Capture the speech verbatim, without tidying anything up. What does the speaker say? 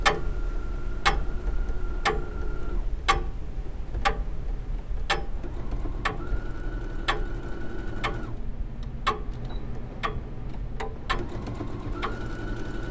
(no speech)